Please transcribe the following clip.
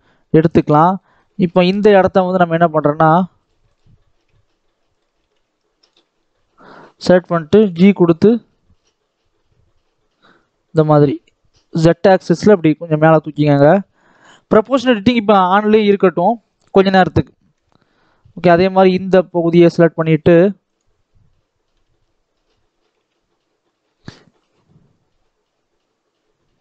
எடுத்துக்கலாம். இப்போ இந்த இடத்த வந்து நம்ம என்ன பண்ணுறோன்னா செட் பண்ணிட்டு ஜி கொடுத்து இந்த மாதிரி ஜெட் ஆக்சிஸில் இப்படி கொஞ்சம் மேலே தூக்கிங்க. ப்ரொபோர்ஷனல் எடிட்டிங் இப்போ ஆன்லேயே இருக்கட்டும் கொஞ்ச நேரத்துக்கு. ஓகே, அதே மாதிரி இந்த பகுதியை செலக்ட் பண்ணிவிட்டு